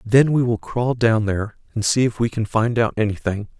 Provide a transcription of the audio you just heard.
Then we will crawl down there and see if we can find out anything.